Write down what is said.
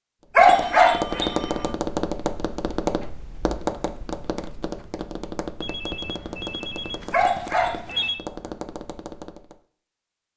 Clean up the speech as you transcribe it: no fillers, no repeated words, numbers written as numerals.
(no speech)